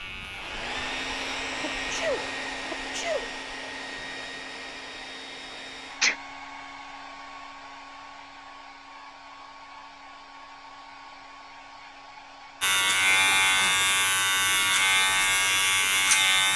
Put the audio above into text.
(no speech)